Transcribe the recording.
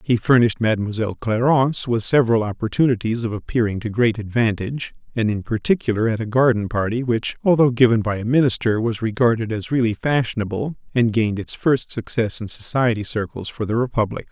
He furnished Mademoiselle Clarence with several opportunities of appearing to great advantage, and in particular at a garden party which, although given by a minister, was regarded as really fashionable, and gained its first success in society circles for the Republic.